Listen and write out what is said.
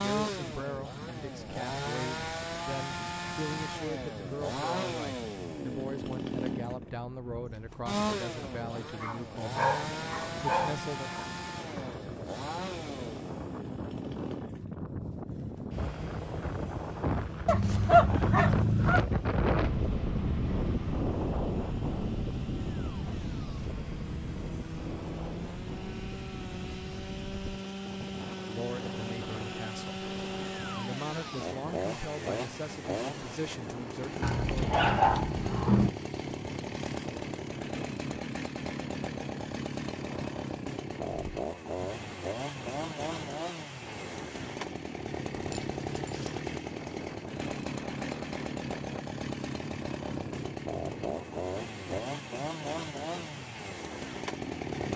wear a sombrero and Dick's cap waved. Then, feeling assured that the girls were all right, the boys went at a gallop down the road and across the desert valley to the new cul-de-sac, which nestled lord of the neighboring castle, and the monarch was long compelled by necessity and position to exert his authority.